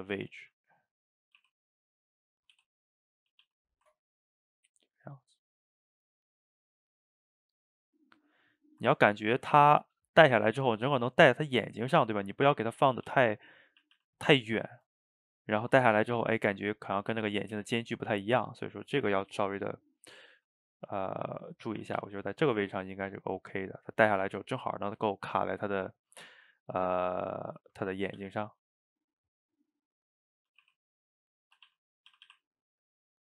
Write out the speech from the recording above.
wage.你要感觉它带下来之后，正好能带在他眼睛上，对吧？你不要给它放的太远，然后带下来之后，哎，感觉好像跟那个眼睛的间距不太一样，所以说这个要稍微的注意一下。我觉得在这个位置上应该是 OK 的，它带下来之后正好能够卡在它的眼睛上。